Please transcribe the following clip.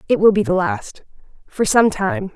It will be the last. For some time.